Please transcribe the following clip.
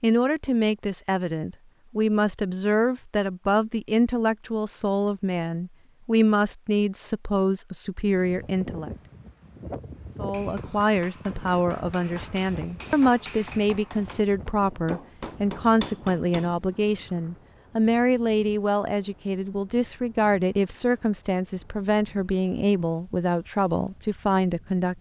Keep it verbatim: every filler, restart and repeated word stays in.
In order to make this evident, we must observe that above the intellectual soul of man we must needs suppose a superior intellect. The soul acquires the power of understanding. However much this may be considered proper, and consequently an obligation, a married lady well educated will disregard it if circumstances prevent her being able, without trouble, to find a conductor.